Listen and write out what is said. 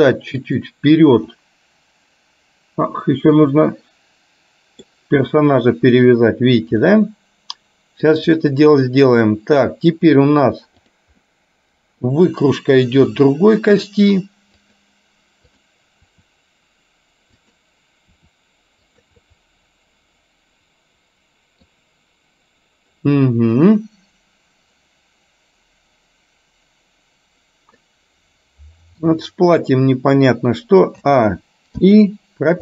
чуть-чуть вперед. Ах, еще нужно персонажа перевязать, видите, да? Сейчас все это дело сделаем. Так, теперь у нас выкружка идет другой кости. Угу. Вот с платьем непонятно что. И